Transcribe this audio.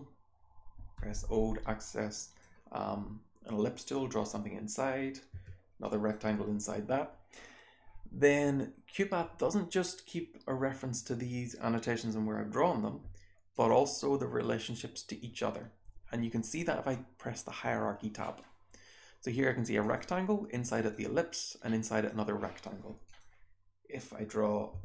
Press O to access an ellipse tool, draw something inside, another rectangle inside that. Then QuPath doesn't just keep a reference to these annotations and where I've drawn them, but also the relationships to each other. And you can see that if I press the hierarchy tab. So here I can see a rectangle, inside it the ellipse, and inside it another rectangle. If I draw